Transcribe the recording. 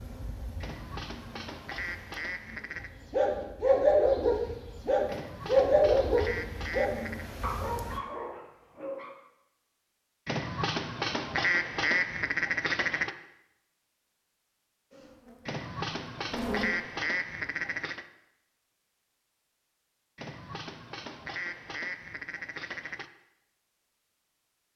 (no speech)